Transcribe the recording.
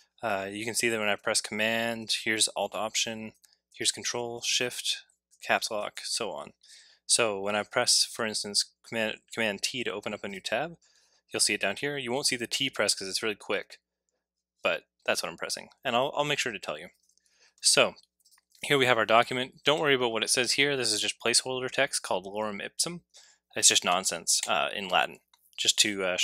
You can see that when I press Command, here's Alt Option, here's Control, Shift, Caps Lock, so on. So when I press, for instance, Command T to open up a new tab, you'll see it down here. You won't see the T press because it's really quick, but that's what I'm pressing. And I'll make sure to tell you. So here we have our document. Don't worry about what it says here. This is just placeholder text called lorem ipsum. It's just nonsense in Latin, just to